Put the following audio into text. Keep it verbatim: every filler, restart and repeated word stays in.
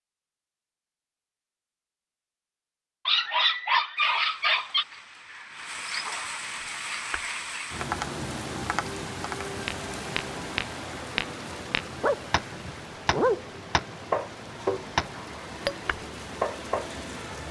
(no speech)